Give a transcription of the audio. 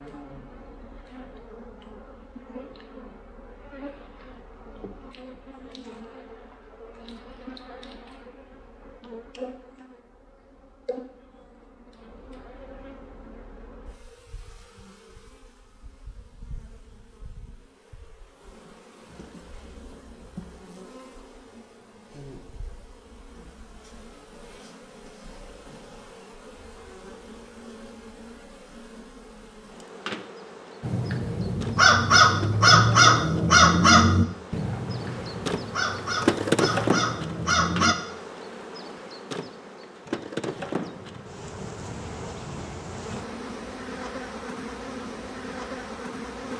(no speech)